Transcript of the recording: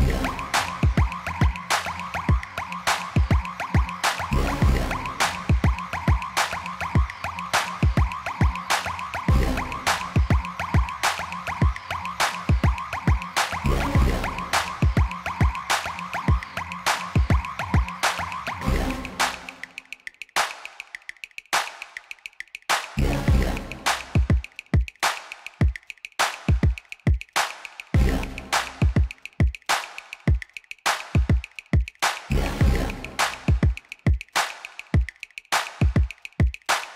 (no speech)